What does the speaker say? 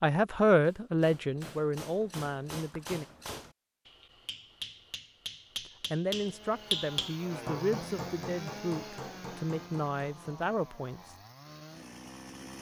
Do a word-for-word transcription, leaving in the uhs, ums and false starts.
I have heard a legend where an old man in the beginning and then instructed them to use the ribs of the dead brute to make knives and arrow points.